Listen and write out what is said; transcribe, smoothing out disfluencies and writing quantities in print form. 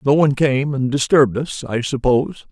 No one came and disturbed us, I suppose.